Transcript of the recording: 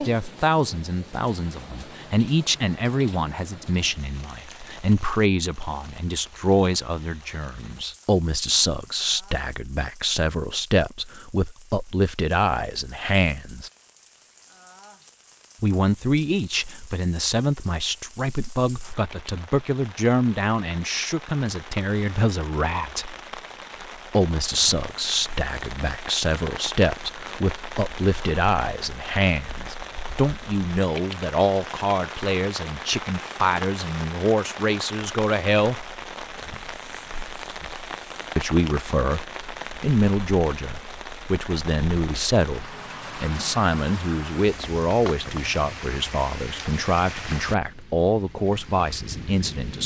There are thousands and thousands of them, and each and every one has its mission in life, and preys upon and destroys other germs. Old Mr. Suggs staggered back several steps with uplifted eyes and hands. We won 3 each, but in the 7th my striped bug got the tubercular germ down and shook him as a terrier does a rat. Old Mr. Suggs staggered back several steps with uplifted eyes and hands. Don't you know that all card players and chicken fighters and horse racers go to hell? Which we refer in Middle Georgia, which was then newly settled, and Simon, whose wits were always too sharp for his father's, contrived to contract all the coarse vices incident to